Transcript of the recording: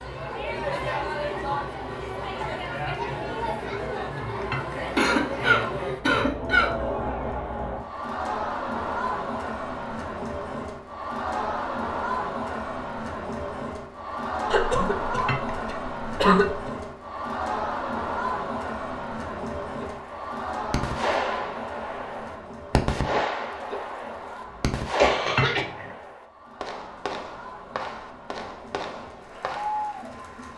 (no speech)